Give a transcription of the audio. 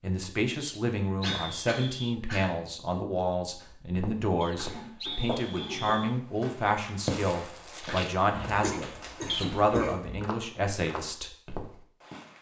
In the spacious living room are 17 panels on the walls and in the doors, painted with charming, old-fashioned skill by John Hazlitt, the brother of the English essayist.